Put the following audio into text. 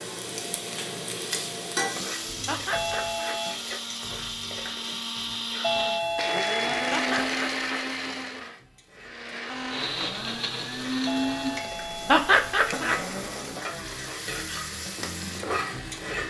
(no speech)